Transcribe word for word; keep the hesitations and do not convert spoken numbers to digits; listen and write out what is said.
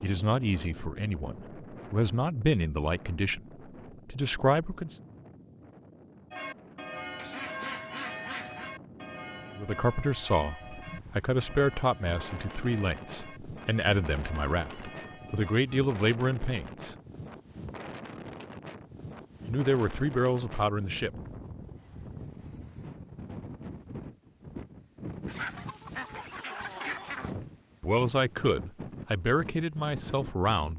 It is not easy for anyone who has not been in the like condition to describe or consider with a carpenter's saw. I cut a spare topmast into three lengths, and added them to my raft, with a great deal of labor and pains. I knew there were three barrels of powder in the ship. Well as I could, I barricaded myself round